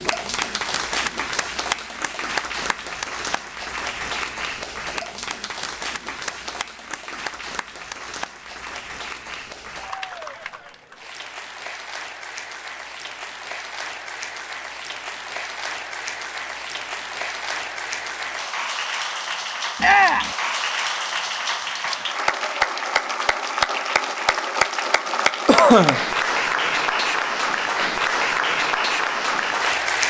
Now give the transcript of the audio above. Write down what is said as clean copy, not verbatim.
(no speech)